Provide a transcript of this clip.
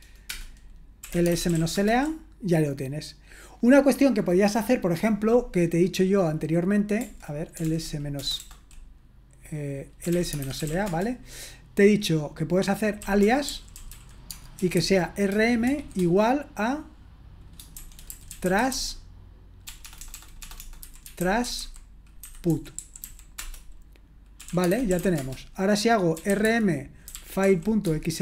ls-la, ya lo tienes. Una cuestión que podías hacer, por ejemplo, que te he dicho yo anteriormente, a ver, ls-la, ¿vale? Te he dicho que puedes hacer alias y que sea rm igual a trash put. Vale, ya tenemos. Ahora si hago rm file.xls